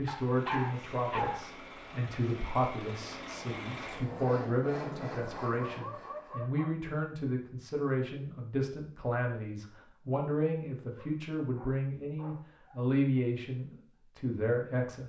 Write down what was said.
restored to the metropolis and to the populous cities before driven to desperation, and we return to the consideration of distant calamities, wondering if the future would bring any alleviation to their excess.